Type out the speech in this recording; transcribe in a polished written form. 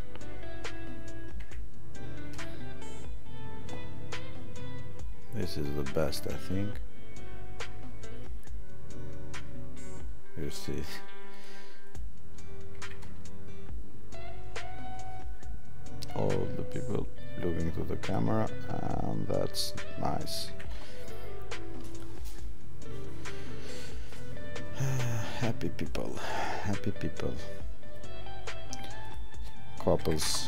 This is the best, I think. Let's see. All the people looking to the camera, and that's nice. Happy people, happy people. Couples